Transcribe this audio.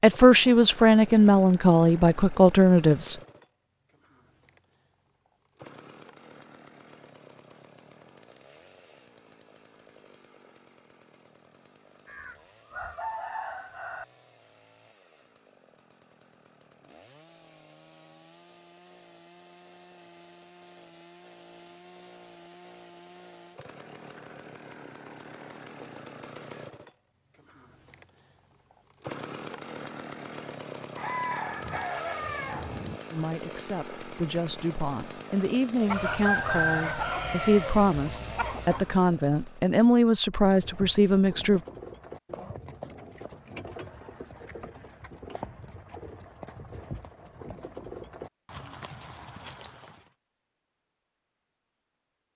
At first she was frantic and melancholy by quick alternatives. Might accept the just DuPont. In the evening the Count called, as he had promised, at the convent, and Emily was surprised to perceive a mixture of